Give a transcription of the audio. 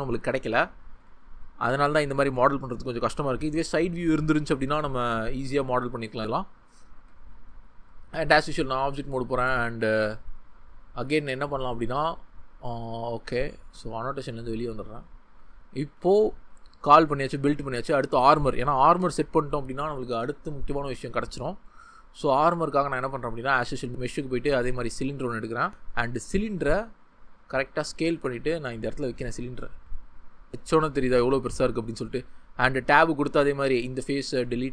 நம்மளுக்கு கிடைக்கல. அதனால தான் இந்த மாதிரி மாடல் பண்ணுறதுக்கு கொஞ்சம் கஷ்டமாக இருக்குது. இதுவே சைட் வியூ இருந்துருந்துச்சு அப்படின்னா நம்ம ஈஸியாக மாடல் பண்ணிக்கலாம் எல்லாம். அண்ட் ஆஸ் யூஷுவல் நான் ஆப்ஜெக்ட் மோடு போகிறேன். அண்டு அகெயின் என்ன பண்ணலாம் அப்படின்னா ஓகே, ஸோ அனோட்டேஷன்லேருந்து வெளியே வந்துடுறேன். இப்போது கால் பண்ணியாச்சு, பில்ட் பண்ணியாச்சு. அடுத்து ஆர்மர், ஏன்னா ஆர்மர் செட் பண்ணிட்டோம் அப்படின்னா நம்மளுக்கு அடுத்து முக்கியமான விஷயம் கிடச்சிரும். ஸோ ஆர்மருக்காக நான் என்ன பண்ணுறேன் அப்படின்னா ஆஸ் யூஷுவல் மெஷ்ஷுக்கு போய்ட்டு அதே மாதிரி சிலிண்டர் ஒன்று எடுக்கிறேன். அண்டு சிலிண்டரை கரெக்டாக ஸ்கேல் பண்ணிவிட்டு நான் இந்த இடத்துல வைக்கிறேன் சிலிண்டரை. வச்சோன்னு தெரியுதா எவ்வளோ பெருசாக இருக்குது அப்படின்னு சொல்லிட்டு. அண்டு டேபு கொடுத்து அதே மாதிரி இந்த ஃபேஸ் டெலீட்